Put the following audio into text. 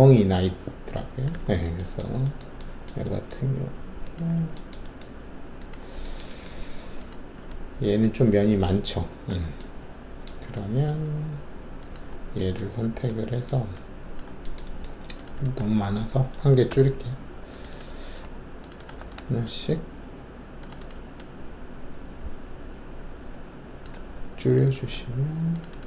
0이 나 있더라고요. 네, 그래서 이 같은 경우 얘는 좀 면이 많죠. 그러면 얘를 선택을 해서 너무 많아서 한 개 줄일게요. 하나씩 줄여주시면